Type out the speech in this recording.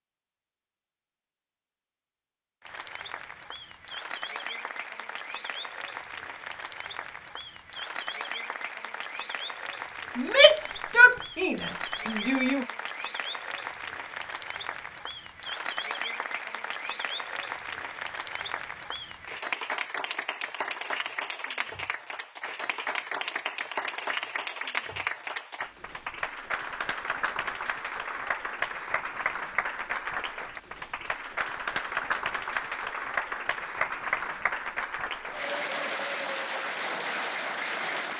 Mr. Penis, do you...